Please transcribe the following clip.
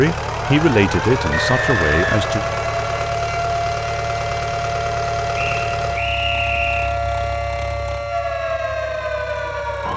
He related it in such a way as to